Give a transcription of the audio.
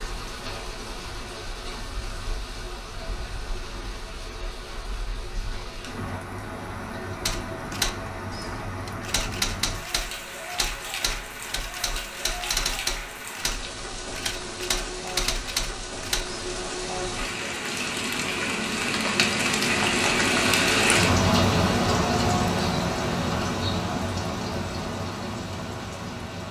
(no speech)